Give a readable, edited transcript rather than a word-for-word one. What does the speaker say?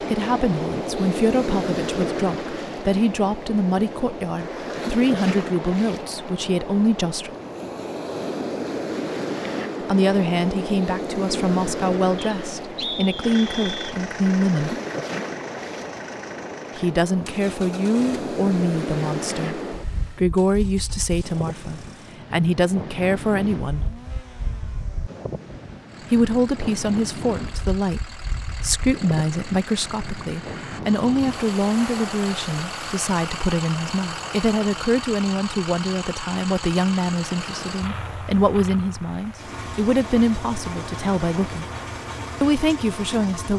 It happened once, when Fyodor Pavlovich was drunk, that he dropped in the muddy courtyard 300-ruble notes, which he had only just dropped. On the other hand, he came back to us from Moscow well-dressed, in a clean coat and clean linen. He doesn't care for you or me, the monster, Grigory used to say to Marfa, and he doesn't care for anyone. He would hold a piece on his fork to the light, scrutinize it microscopically, and only after long deliberation decide to put it in his mouth. If it had occurred to anyone to wonder at the time what the young man was interested in, and what was in his mind, it would have been impossible to tell by looking. We thank you for showing us the